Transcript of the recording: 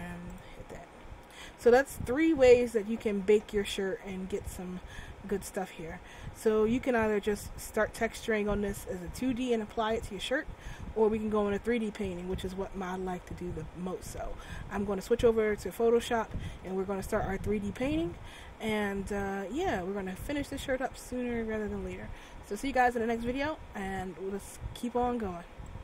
and hit that. So that's 3 ways that you can bake your shirt and get some good stuff here. So you can either just start texturing on this as a 2D and apply it to your shirt, or we can go in a 3D painting, which is what I like to do the most. So I'm going to switch over to Photoshop, and we're going to start our 3D painting. And yeah, we're going to finish this shirt up sooner rather than later. So see you guys in the next video, and let's keep on going.